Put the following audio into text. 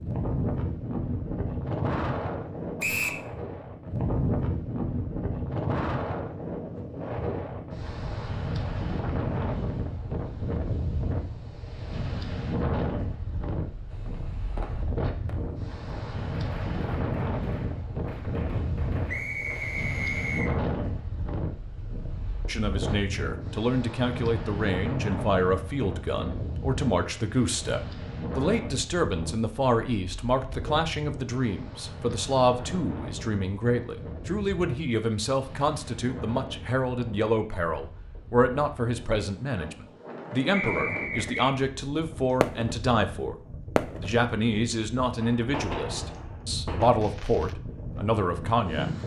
Of his nature to learn to calculate the range and fire a field gun, or to march the goose step. The late disturbance in the Far East marked the clashing of the dreams, for the Slav too is dreaming greatly. Truly would he of himself constitute the much-heralded Yellow Peril, were it not for his present management. The Emperor is the object to live for and to die for. The Japanese is not an individualist. A bottle of port, another of cognac,